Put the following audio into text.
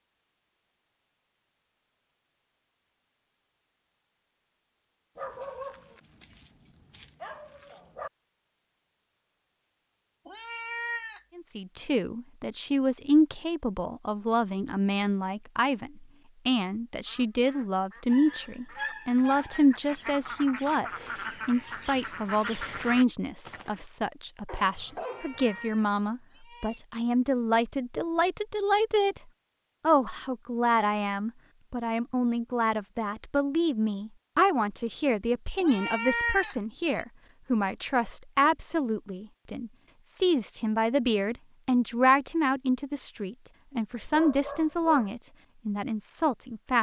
Fancied, too, that she was incapable of loving a man like Ivan, and that she did love Dmitri, and loved him just as he was, in spite of all the strangeness of such a passion. Forgive your mamma, but I am delighted. Oh, how glad I am! But I am only glad of that, believe me. I want to hear the opinion of this person here, whom I trust absolutely. Seized him by the beard, and dragged him out into the street, and for some distance along it, in that insulting fashion.